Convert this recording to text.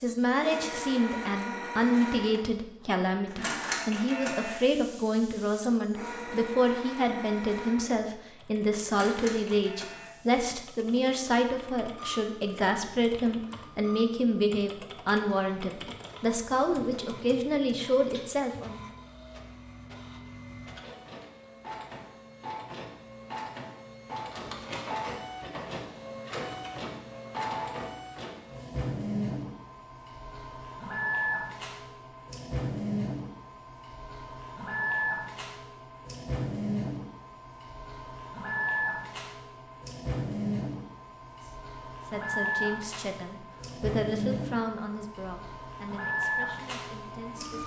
His marriage seemed an unmitigated calamity, and he was afraid of going to Rosamond before he had vented himself in this solitary rage, lest the mere sight of her should exasperate him and make him behave unwarrantably. The scowl which occasionally showed itself said Sir James Chetham, with a little frown on his brow, and an expression of intense